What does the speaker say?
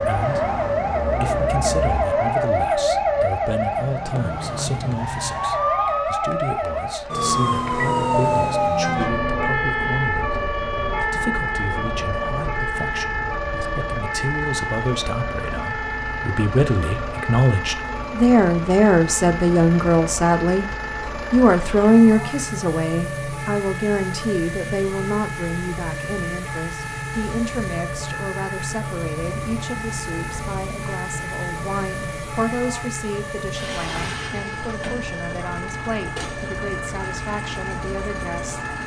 And, if we consider that nevertheless there have been at all times certain officers whose duty it was to see that private buildings contributed to public ornament, the difficulty of reaching high perfection with but the materials of others to operate on would be readily acknowledged. There, said the young girl sadly. You are throwing your kisses away. I will guarantee that they will not bring you back any interest. He intermixed, or rather separated, each of the soups by a glass of old wine. Porthos received the dish of lamb and put a portion of it on his plate, to the great satisfaction of the other guests.